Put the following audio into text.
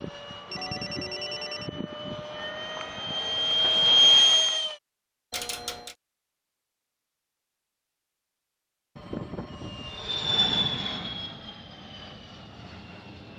(no speech)